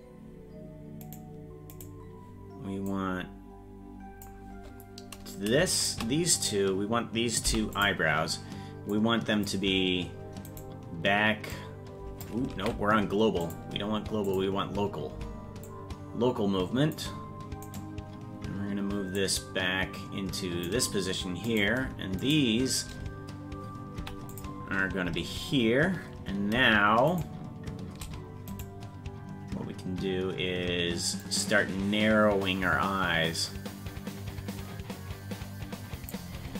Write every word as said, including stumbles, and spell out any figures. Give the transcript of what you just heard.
We want this, these two, we want these two eyebrows. We want them to be back. Ooh, nope, we're on global. We don't want global, we want local. Local movement. And we're gonna move this back into this position here. And these are gonna be here. And now, what we can do is start narrowing our eyes.